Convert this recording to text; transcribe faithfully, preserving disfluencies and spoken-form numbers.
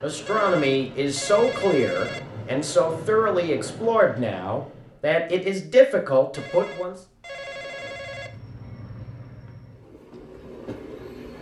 Astronomy is so clear and so thoroughly explored now that it is difficult to put one's